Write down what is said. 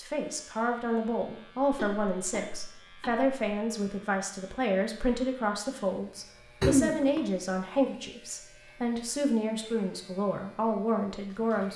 face carved on the bowl, all for 1 and 6. Feather fans with advice to the players printed across the folds, the 7 ages on handkerchiefs, and souvenir spoons galore, all warranted Gorham's